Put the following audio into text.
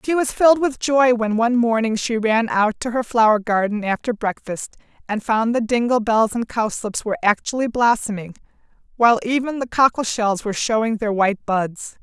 She was filled with joy when one morning she ran out to her flower garden after breakfast and found the dingle bells and cowslips were actually blossoming, while even the cockleshells were showing their white buds.